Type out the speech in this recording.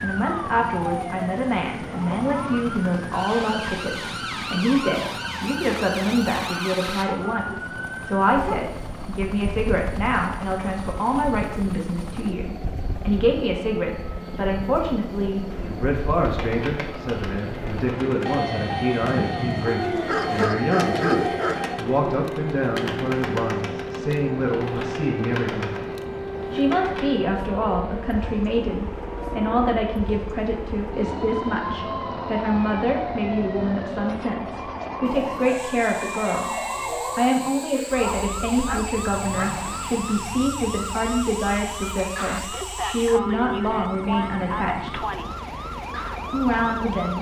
And a month afterwards, I met a man like you who knows all about tickets. And he said, you could have got the money back if you had applied at once. So I said, give me a cigarette now, and I'll transfer all my rights in the business to you. And he gave me a cigarette, but unfortunately... Red Flower, stranger, said the man, and Dick knew at once had a keen eye and a keen drink. And very young, too. He walked up and down in front of his lines, saying little, but seeing everything. She must be, after all, a country maiden, and all that I can give credit to is this much, that her mother may be a woman of some sense, who takes great care of the girl. I am only afraid that if any future governor should be seized with an ardent desire to possess her, she would not long remain unattached. Round the bend.